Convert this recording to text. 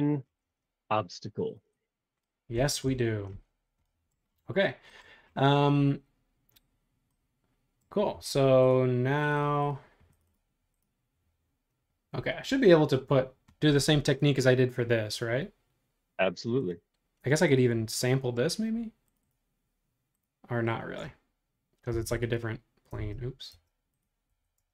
obstacle. Yes, we do. Okay. Cool. So now, okay, I should be able to do the same technique as I did for this, right? Absolutely. I guess I could even sample this maybe, or not really, because it's like a different plane. Oops.